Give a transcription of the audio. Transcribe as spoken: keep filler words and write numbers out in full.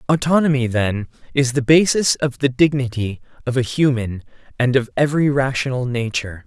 Autonomy, then, is the basis of the dignity of a human and of every rational nature.